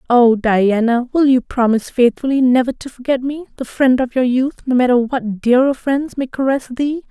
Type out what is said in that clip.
Oh, Diana, will you promise faithfully never to forget me, the friend of your youth, no matter what dearer friends may caress thee?